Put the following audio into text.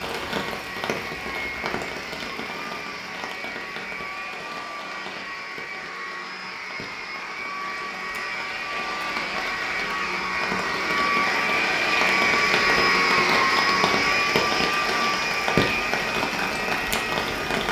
(no speech)